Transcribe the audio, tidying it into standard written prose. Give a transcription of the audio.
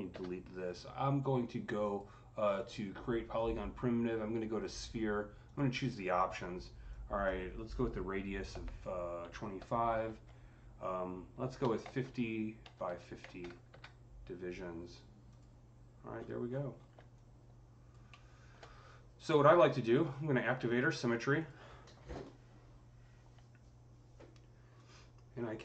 delete this. I'm going to go to create polygon primitive. I'm going to go to sphere. I'm going to choose the options. All right, let's go with the radius of 25. Let's go with 50 by 50 divisions. All right, there we go. So what I like to do, I'm going to activate our symmetry. And I